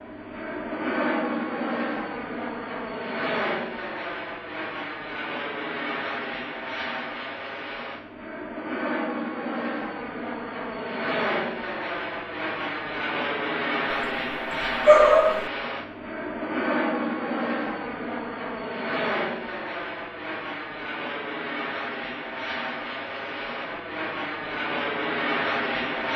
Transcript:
(no speech)